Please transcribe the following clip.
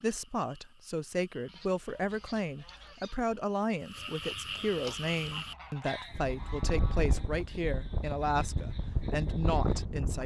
This spot, so sacred, will forever claim a proud alliance with its hero's name. That fight will take place right here in Alaska, and not in